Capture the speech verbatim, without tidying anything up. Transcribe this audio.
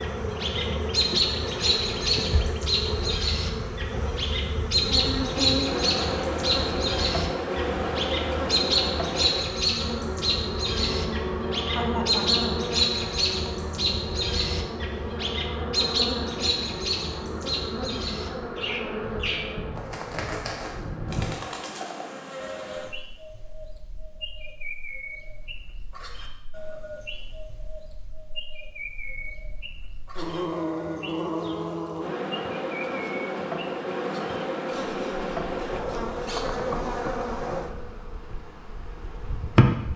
(no speech)